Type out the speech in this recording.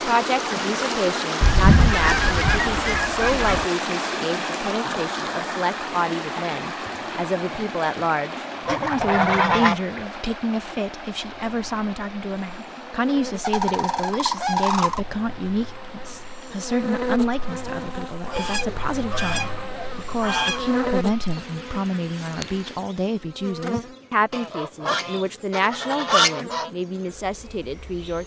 Projects of usurpation cannot be matched in the frequencies so likely to escape the penetration of select bodies of men, as of the people at large. Aunt Martha would be in danger of taking a fit if she ever saw me talking to a man. Connie used to say that it was delicious and gave me a piquant uniqueness, a certain unlikeness to other people that possessed a positive charm. Of course, it cannot prevent him from promenading on our beach all day if he chooses. Happen cases in which the national government may be necessitated to resort